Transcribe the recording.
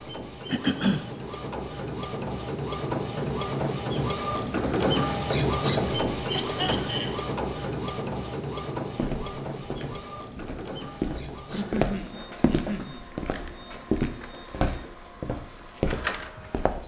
(no speech)